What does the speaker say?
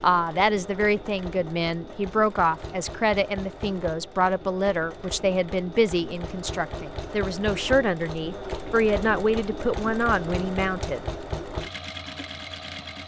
Ah, that is the very thing, good men, he broke off as Kreta and the Fingos brought up a litter which they had been busy in constructing. There was no shirt underneath, for he had not waited to put one on when he mounted.